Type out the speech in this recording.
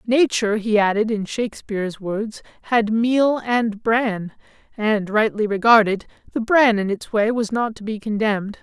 Nature, he added in Shakespeare's words, had meal and bran, and, rightly regarded, the bran in its way was not to be condemned.